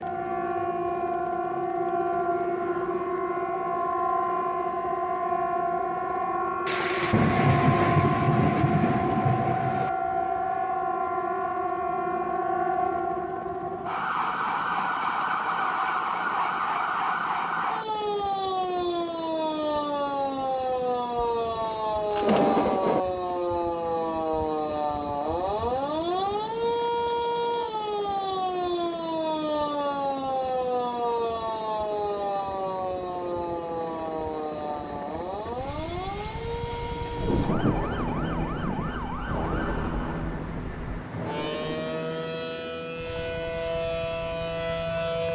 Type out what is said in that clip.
(no speech)